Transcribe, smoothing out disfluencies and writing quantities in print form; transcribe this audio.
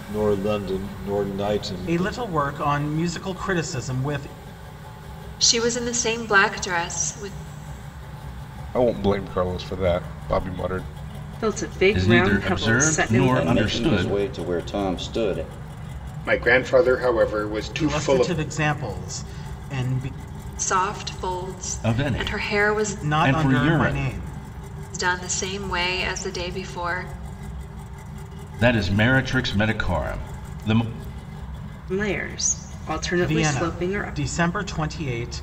nor London, nor Knighton. A little work on musical criticism with... She was in the same black dress with... I won't blame Carlos for that, Bobby muttered. Built a big round couple set nor understood his way to where Tom stood. My grandfather, however, was too full of examples and soft folds, and her hair was not under my name. Done the same way as the day before. That is Meritrix Medicarum. The layers, alternately Vienna, sloping or up. December 28,